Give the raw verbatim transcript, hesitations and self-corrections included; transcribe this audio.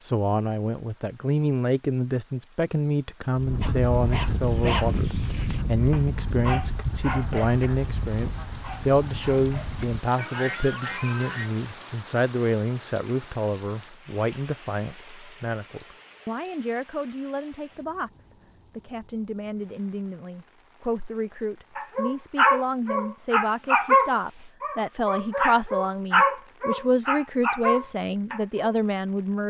So on I went with that gleaming lake in the distance beckoned me to come and sail on its silver waters. And inexperience, conceited blind inexperience, failed to show the impassable pit between it and me. Inside the railing sat Ruth Tolliver, white and defiant, manacled. "Why in Jericho do you let him take the box?" the captain demanded indignantly. Quoth the recruit, "Me speak along him, say Bacchus he stop. That fella he cross along me," which was the recruit's way of saying that the other man would murder